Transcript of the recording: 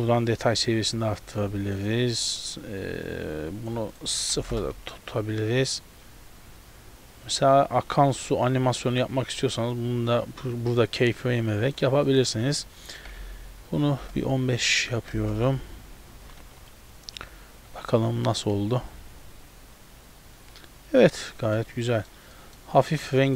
Buradan detay seviyesini arttırabiliriz. Bunu 0'da tutabiliriz. Mesela akan su animasyonu yapmak istiyorsanız bunu da burada keyframe ederek yapabilirsiniz. Bunu bir 15 yapıyorum. Bakalım nasıl oldu. Evet, gayet güzel. Hafif renk